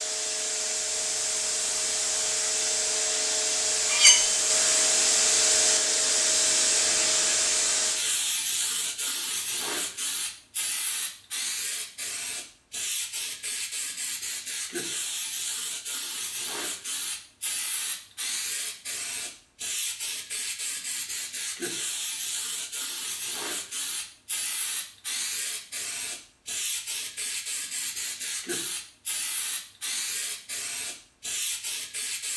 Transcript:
Good.